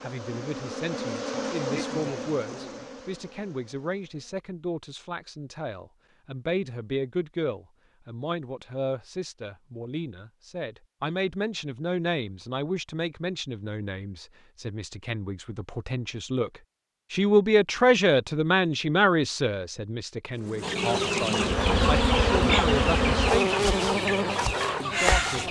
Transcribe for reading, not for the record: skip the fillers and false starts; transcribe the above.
Having delivered his sentiments in this form of words, Mr. Kenwigs arranged his second daughter's flaxen tail, and bade her be a good girl, and mind what her sister, Morlena, said. "I made mention of no names, and I wish to make mention of no names," said Mr. Kenwigs with a portentous look. "She will be a treasure to the man she marries, sir," said Mr. Kenwigs, half sighing. "I think she'll marry a lucky station."